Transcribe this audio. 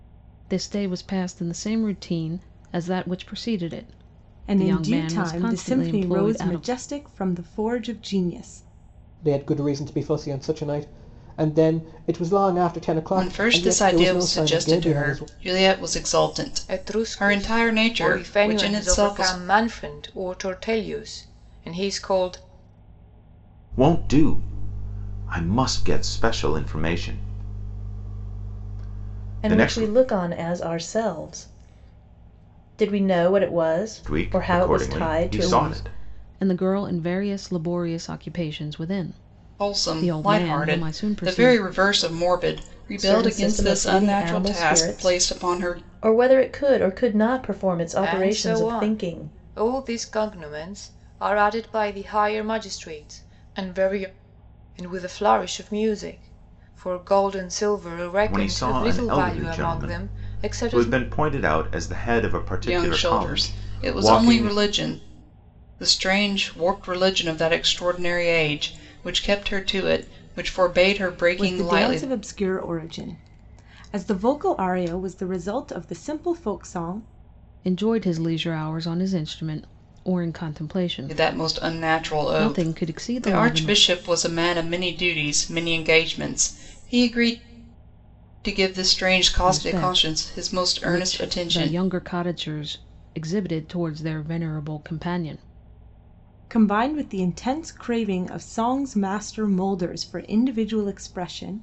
This day was passed in the same routine as that which preceded it. And in due time the symphony rose majestic from the forge of genius. They had good reason to be fussy on such a night. And then it was long after 10 o'clock. When first this idea was suggested to her, Juliet was exultant. Her entire nature, which in itself was Manfred or Tortelius, and he's called... Won't do. I must get special information. And which we look on as ourselves. Did we know what it was, or how it was tied to a wound? And the girl in various laborious occupations within. Wholesome, light-hearted, the very reverse of morbid, rebelled against this unnatural task placed upon her. Or whether it could or could not perform its operations of thinking. All these cognomens are added by the higher magistrates, and with a flourish of music, for gold and silver are reckoned of little value among them, except who had been pointed out as the head of a particular young shoulders. It was only religion, the strange, warped religion of that extraordinary age, which kept her to it, which forbade her breaking lightly. Was the dance of obscure origin. As the vocal aria was the result of the simple folk song, enjoyed his leisure hours on his instrument, or in contemplation. That most unnatural oath. Nothing could exceed the Archbishop was a man of many duties, many engagements. He agreed to give this strange caustic conscience his most earnest attention. The younger cottagers exhibited towards their venerable companion. Combined with the intense craving of song's master moulders for individual expression,